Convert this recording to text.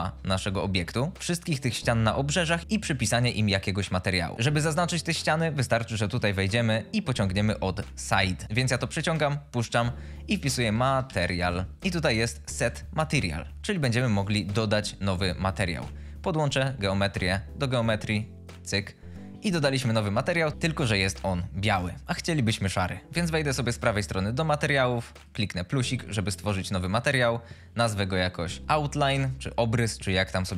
naszego obiektu, wszystkich tych ścian na obrzeżach i przypisanie im jakiegoś materiału. Żeby zaznaczyć te ściany, wystarczy, że tutaj wejdziemy i pociągniemy od side. Więc ja to przeciągam, puszczam i wpisuję material. I tutaj jest set material, czyli będziemy mogli dodać nowy materiał. Podłączę geometrię do geometrii, cyk. I dodaliśmy nowy materiał, tylko że jest on biały, a chcielibyśmy szary. Więc wejdę sobie z prawej strony do materiałów, kliknę plusik, żeby stworzyć nowy materiał, nazwę go jakoś outline, czy obrys, czy jak tam sobie